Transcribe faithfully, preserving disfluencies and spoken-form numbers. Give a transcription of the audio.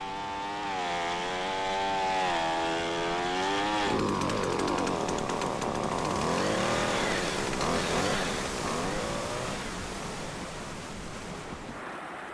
(no speech)